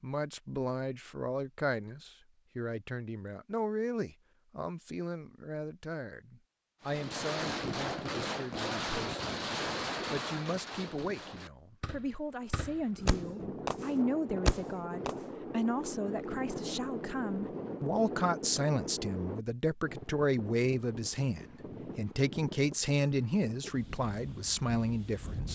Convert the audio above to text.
Much obliged for all your kindness." Here I turned him round. "No, really, I'm feeling rather tired. I am sorry to have to disturb you, but you must keep awake, you know. For behold, I say unto you, I know there is a God, and also that Christ shall come." Walcott silenced him with a deprecatory wave of his hand, and taking Kate's hand in his, replied with smiling indifference,